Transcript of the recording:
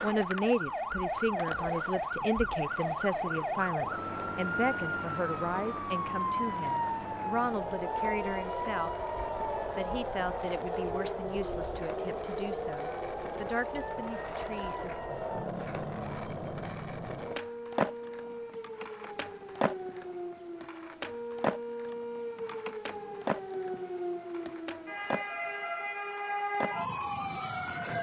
One of the natives put his finger upon his lips to indicate the necessity of silence, and beckoned for her to rise and come to him. Ronald would have carried her himself, but he felt that it would be worse than useless to attempt to do so. The darkness beneath the trees was...